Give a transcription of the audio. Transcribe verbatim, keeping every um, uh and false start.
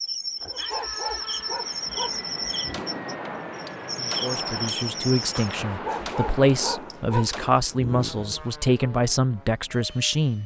Forced producers to extinction. The place of his costly muscles was taken by some dexterous machine.